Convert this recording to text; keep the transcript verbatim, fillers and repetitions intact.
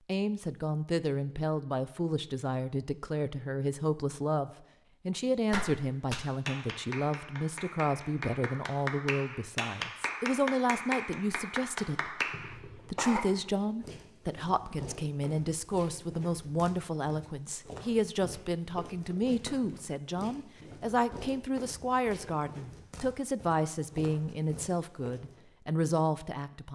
Ames had gone thither impelled by a foolish desire to declare to her his hopeless love, and she had answered him by telling him that she loved Mister Crosby better than all the world besides. It was only last night that you suggested it. The truth is, John, that Hopkins came in and discoursed with the most wonderful eloquence. He has just been talking to me, too, said John, as I came through the squire's garden, took his advice as being in itself good, and resolved to act upon